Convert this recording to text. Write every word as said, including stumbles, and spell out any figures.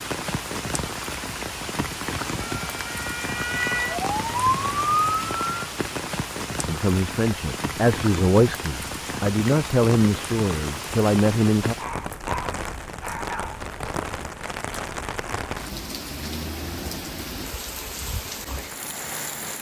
From his friendship. As to Zawoyski, I did not tell him the story till I met him in co-